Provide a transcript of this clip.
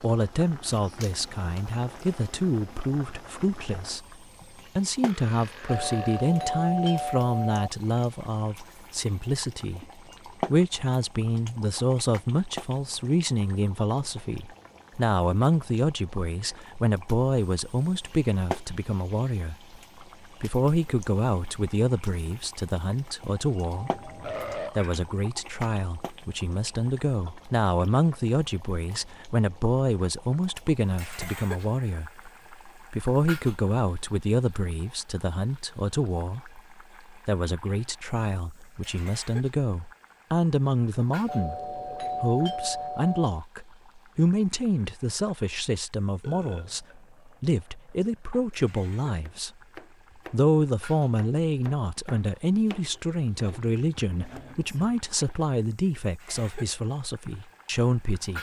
All attempts of this kind have hitherto proved fruitless, and seem to have proceeded entirely from that love of simplicity, which has been the source of much false reasoning in philosophy. Now, among the Ojibways, when a boy was almost big enough to become a warrior, before he could go out with the other braves to the hunt or to war, there was a great trial which he must undergo. Now, among the Ojibways, when a boy was almost big enough to become a warrior, before he could go out with the other braves to the hunt or to war, there was a great trial which he must undergo. And among the modern, Hobbes and Locke, who maintained the selfish system of morals, lived irreproachable lives. Though the former lay not under any restraint of religion which might supply the defects of his philosophy, shown pity